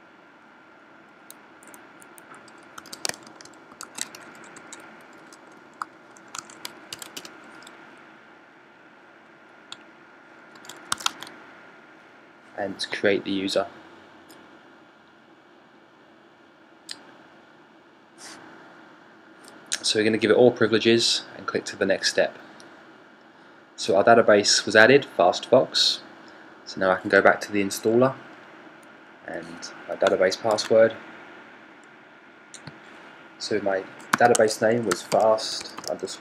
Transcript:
and create the user. So we're going to give it all privileges and click to the next step. So our database was added, FastFox. So now I can go back to the installer and my database password. So my database name was fast_.